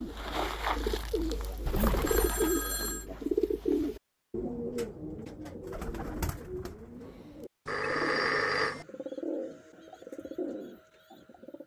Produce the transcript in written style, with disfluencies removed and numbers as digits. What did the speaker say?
(no speech)